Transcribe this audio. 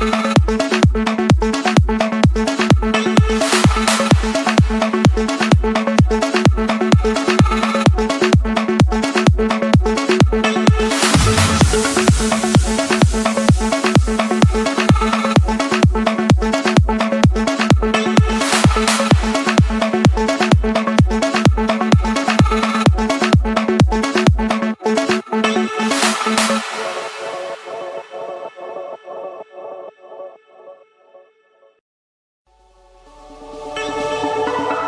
(no speech)